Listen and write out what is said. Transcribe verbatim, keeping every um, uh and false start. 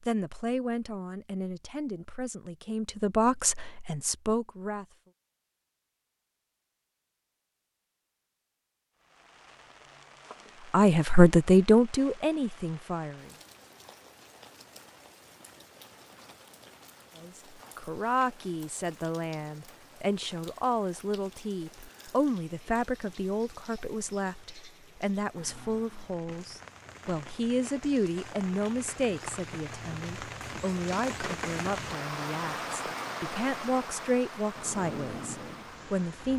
Then the play went on, and an attendant presently came to the box and spoke wrathfully. I have heard that they don't do anything fiery. Karaki, said the lamb, and showed all his little teeth. Only the fabric of the old carpet was left, and that was full of holes. Well, he is a beauty, and no mistake, said the attendant, only I'd cover him up down the axe. You can't walk straight, walk sideways. When the phoenix